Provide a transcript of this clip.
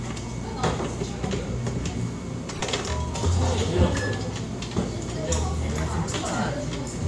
(no speech)